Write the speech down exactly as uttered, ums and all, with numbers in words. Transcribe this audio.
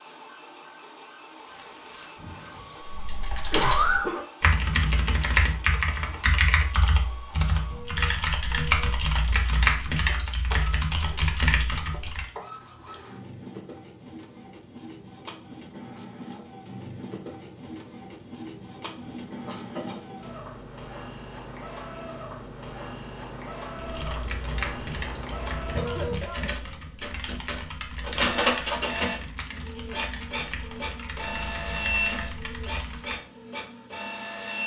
(no speech)